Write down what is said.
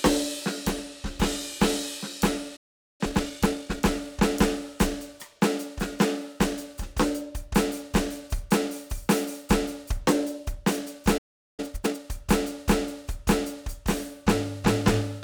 (no speech)